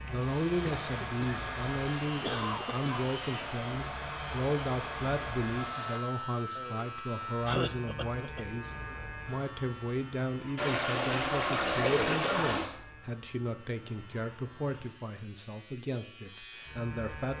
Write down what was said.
The loneliness of these unending and unbroken plains, rolled out flat beneath the low-hung sky to a horizon of white haze, might have weighed down even Sir Dauntless's spirit hills, had he not taken care to fortify himself against it, and their fat